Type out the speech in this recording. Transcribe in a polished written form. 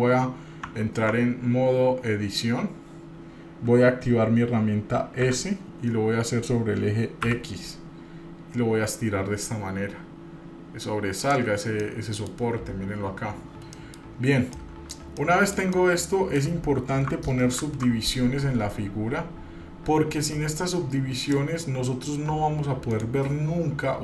Voy a entrar en modo edición, voy a activar mi herramienta S y lo voy a hacer sobre el eje X y lo voy a estirar de esta manera, que sobresalga ese soporte, mírenlo acá. Bien, una vez tengo esto, es importante poner subdivisiones en la figura, porque sin estas subdivisiones nosotros no vamos a poder ver nunca